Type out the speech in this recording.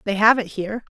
They have it here.